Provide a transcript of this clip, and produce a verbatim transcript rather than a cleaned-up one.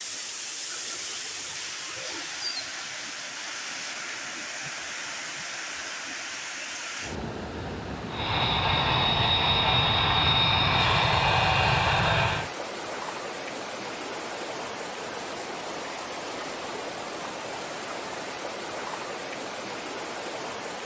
(no speech)